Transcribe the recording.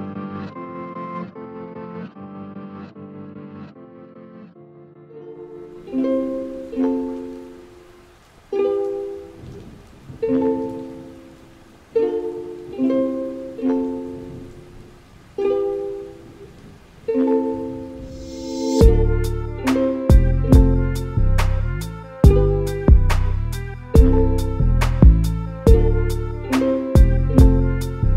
(no speech)